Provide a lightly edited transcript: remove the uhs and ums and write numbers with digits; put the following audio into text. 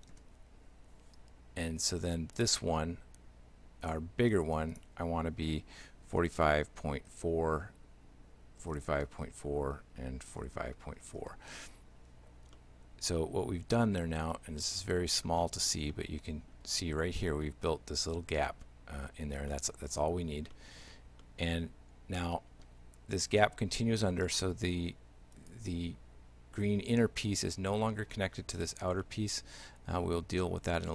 And so then this one, our bigger one, I want to be 45.4, 45.4, and 45.4. So what we've done there now, and this is very small to see, but you can see right here we've built this little gap in there. That's all we need. And now this gap continues under, so the green inner piece is no longer connected to this outer piece. We'll deal with that in a